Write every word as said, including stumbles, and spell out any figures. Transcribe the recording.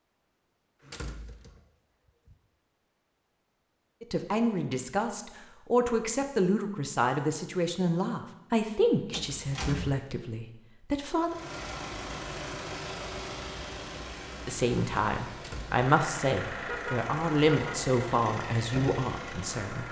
of angry disgust, or to accept the ludicrous side of the situation and laugh. I think, she said reflectively, that Father... At the same time, I must say, there are limits so far as you are concerned.